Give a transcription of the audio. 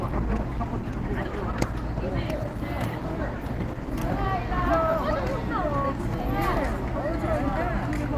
(no speech)